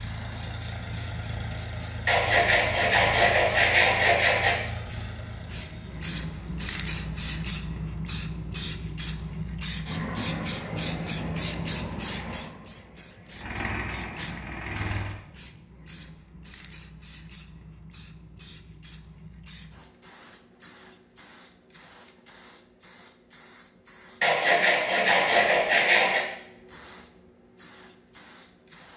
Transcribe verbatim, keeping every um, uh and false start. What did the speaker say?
(no speech)